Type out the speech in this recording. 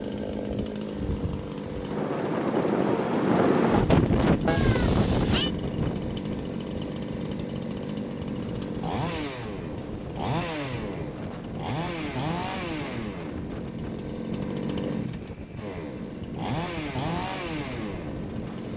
(no speech)